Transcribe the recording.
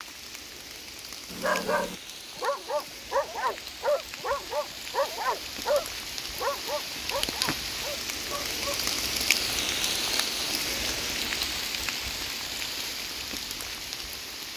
(no speech)